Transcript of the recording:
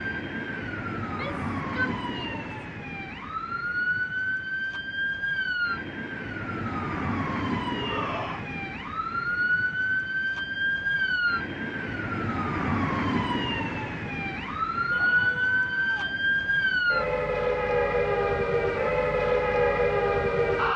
(no speech)